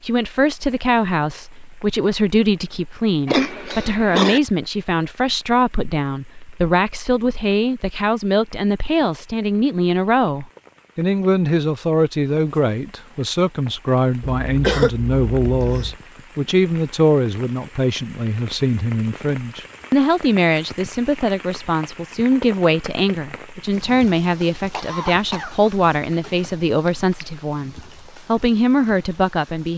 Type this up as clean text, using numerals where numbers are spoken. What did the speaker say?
She went first to the cow house, which it was her duty to keep clean, but to her amazement she found fresh straw put down, the racks filled with hay, the cows milked, and the pails standing neatly in a row. In England his authority, though great, was circumscribed by ancient and noble laws, which even the Tories would not patiently have seen him infringe. In a healthy marriage, this sympathetic response will soon give way to anger, which in turn may have the effect of a dash of cold water in the face of the oversensitive one, helping him or her to buck up and behave.